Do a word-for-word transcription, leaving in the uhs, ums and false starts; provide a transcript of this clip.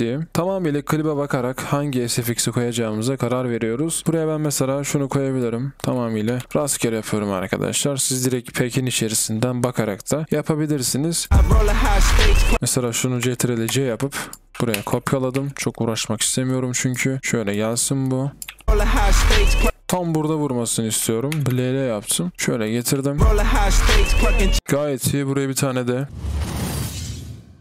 eşitliği. Tamamıyla klibe bakarak hangi s f x'i koyacağımıza karar veriyoruz. Buraya ben mesela şunu koyabilirim. Tamamıyla rastgele yapıyorum arkadaşlar. Siz direkt pack'in içerisinden bakarak da yapabilirsiniz. Mesela şunu ctrl C yapıp buraya kopyaladım. Çok uğraşmak istemiyorum çünkü. Şöyle gelsin bu. Tam burada vurmasını istiyorum. L L yaptım. Şöyle getirdim. Gayet iyi. Buraya bir tane de